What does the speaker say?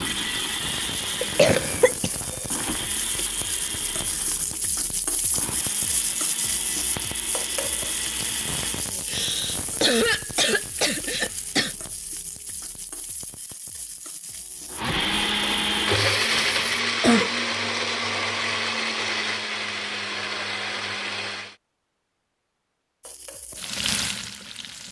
(no speech)